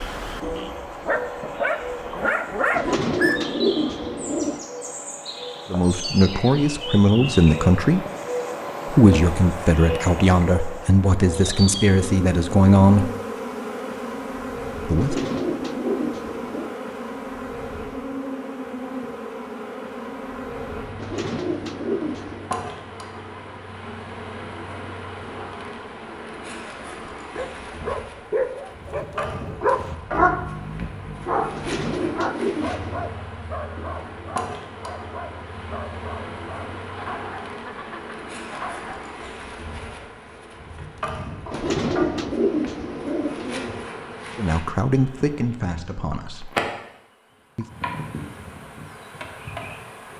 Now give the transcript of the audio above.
The most notorious criminals in the country? Who is your confederate out yonder, and what is this conspiracy that is going on? Who is it? Now crowding thick and fast upon us.